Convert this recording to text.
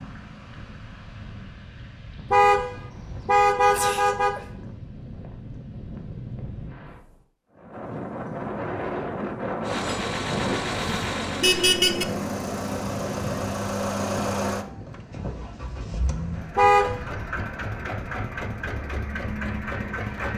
(no speech)